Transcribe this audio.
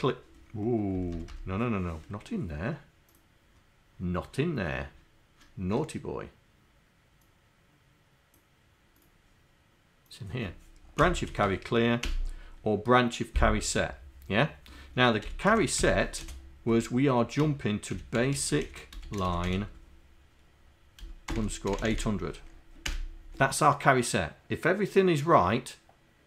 Click. Ooh. No. Not in there. Not in there. Naughty boy. It's in here. Branch if carry clear or branch if carry set. Yeah? Now the carry set was we are jumping to basic line _800. That's our carry set. If everything is right,